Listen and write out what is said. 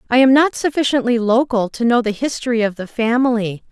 I am not sufficiently local to know the history of the family.